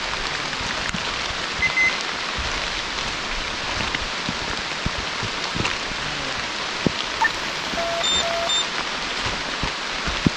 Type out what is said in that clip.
(no speech)